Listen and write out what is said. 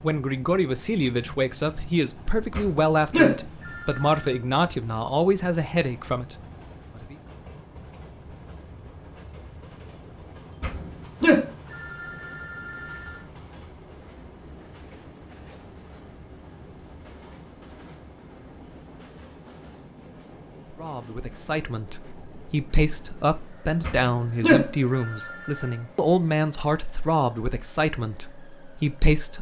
When Grigory Vasilyevich wakes up, he is perfectly well after it, but Marfa Ignatyevna always has a headache from it. Throbbed with excitement. He paced up and down his empty rooms, listening. The old man's heart throbbed with excitement. He paced